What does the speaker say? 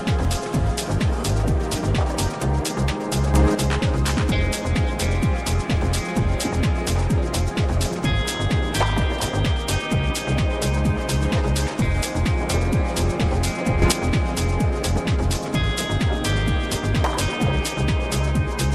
(no speech)